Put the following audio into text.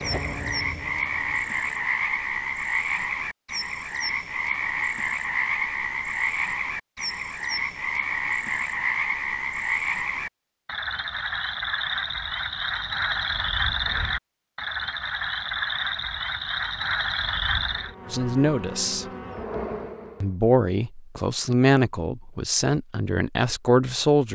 Notice. Bori, closely manacled, was sent under an escort of soldiers